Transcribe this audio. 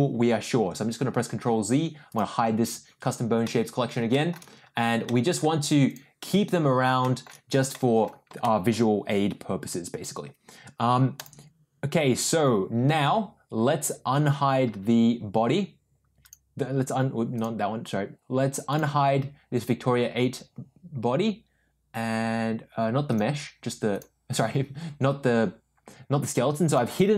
we are sure. So I'm just going to press Ctrl-Z. I'm going to hide this custom bone shapes collection again. And we just want to keep them around just for our visual aid purposes, basically. Okay, so now let's unhide the body. Let's not that one, sorry. Let's unhide this Victoria 8 body and not the mesh, just the, sorry, not the skeleton. So I've hidden